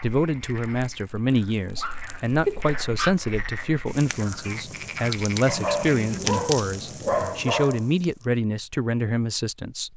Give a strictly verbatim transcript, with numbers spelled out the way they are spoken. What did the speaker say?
devoted to her master for many years, and not quite so sensitive to fearful influences as when less experienced in horrors, she showed immediate readiness to render him assistance.